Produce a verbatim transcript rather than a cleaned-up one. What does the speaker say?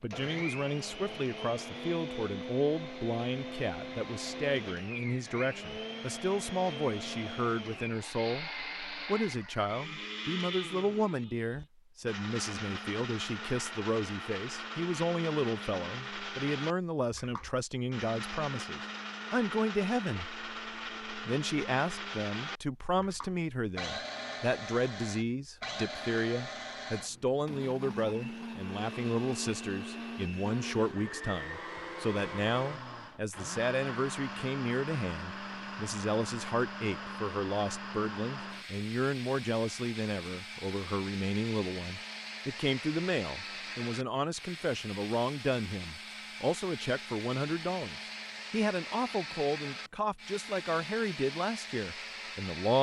But Jimmy was running swiftly across the field toward an old, blind cat that was staggering in his direction. A still small voice she heard within her soul. "What is it, child?" "Be mother's little woman, dear," said Missus Mayfield as she kissed the rosy face. He was only a little fellow, but he had learned the lesson of trusting in God's promises. "I'm going to heaven." Then she asked them to promise to meet her there. That dread disease, diphtheria, had stolen the older brother and laughing little sisters in one short week's time, so that now, as the sad anniversary came nearer to hand, Missus Ellis's heart ached for her lost birdling and yearned more jealously than ever over her remaining little one. It came through the mail and was an honest confession of a wrong done him, also a check for one hundred dollars. "He had an awful cold and coughed just like our Harry did last year," and the long